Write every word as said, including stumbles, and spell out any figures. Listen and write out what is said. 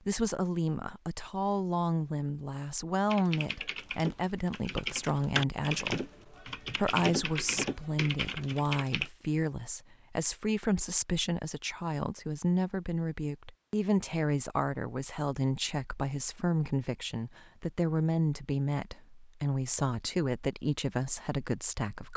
This was Alima, a tall, long-limbed lass, well-knit, and evidently both strong and agile. Her eyes were splendid, wide, fearless, as free from suspicion as a child's who has never been rebuked. Even Terry's ardor was held in check by his firm conviction that there were men to be met, and we saw to it that each of us had a good stack of